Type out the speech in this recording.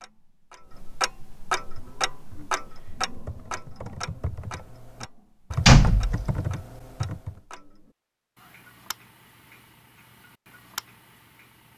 (no speech)